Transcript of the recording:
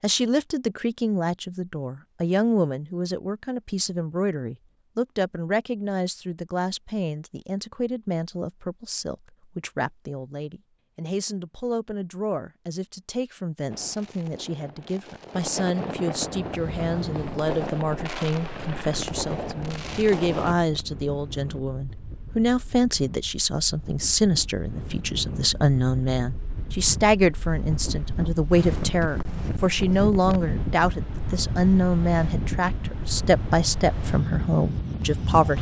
As she lifted the creaking latch of the door, a young woman who was at work on a piece of embroidery looked up and recognized through the glass panes the antiquated mantle of purple silk which wrapped the old lady, and hastened to pull open a drawer as if to take from thence something that she had to give her. "My son, if you have steeped your hands in the blood of the martyr king, confess yourself to me." Fear gave eyes to the old gentlewoman, who now fancied that she saw something sinister in the features of this unknown man. She staggered for an instant under the weight of terror, for she no longer doubted that this unknown man had tracked her step by step from her home of poverty